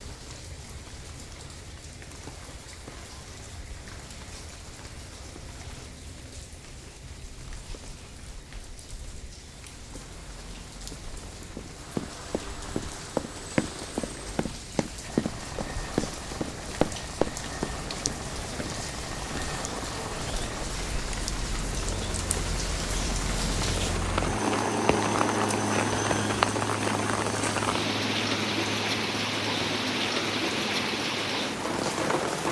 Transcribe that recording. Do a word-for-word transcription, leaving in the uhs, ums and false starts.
(no speech)